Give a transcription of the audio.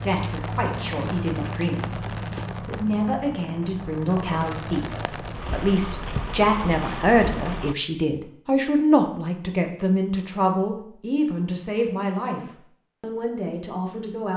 Jack was quite sure he did not dream it. But never again did Brindle Cow speak. At least, Jack never heard her if she did. I should not like to get them into trouble, even to save my life. And one day, to offer to go out